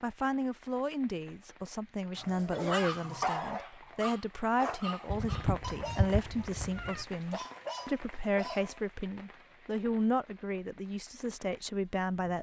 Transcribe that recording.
By finding a flaw in deeds, or something which none but lawyers understand, they had deprived him of all his property and left him to sink or swim. To prepare a case for opinion, though he will not agree that the Eustace estate shall be bound by that